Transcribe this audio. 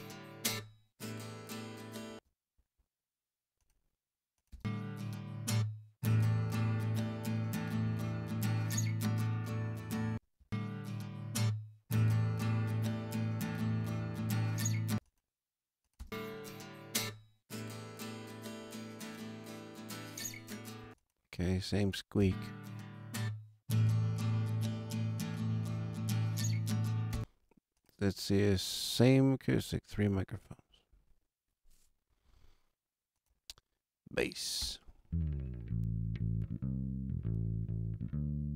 Okay, same squeak. Let's see, same acoustic, 3 microphones. Bass.